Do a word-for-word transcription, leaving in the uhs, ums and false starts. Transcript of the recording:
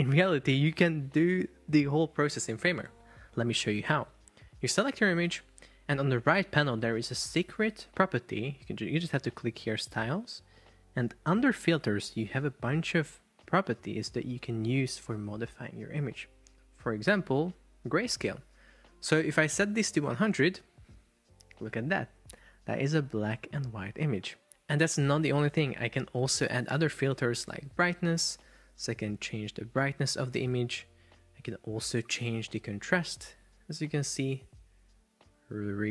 In reality, you can do the whole process in Framer. Let me show you how. You select your image, and on the right panel there is a secret property. You, can, you just have to click here, Styles, and under Filters you have a bunch of properties that you can use for modifying your image. For example, grayscale. So if I set this to one hundred, look at that. That is a black and white image. And that's not the only thing. I can also add other filters like brightness. So I can change the brightness of the image. I can also change the contrast. As you can see, really